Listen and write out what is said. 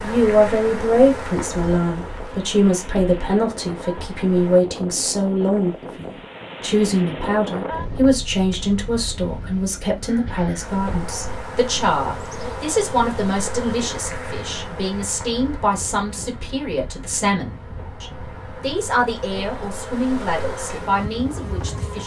You are very brave, Prince Milan, but you must pay the penalty for keeping me waiting so long for you. Choosing the powder, he was changed into a stork and was kept in the palace gardens. The char. This is one of the most delicious of fish, being esteemed by some superior to the salmon. These are the air or swimming bladders by means of which the fish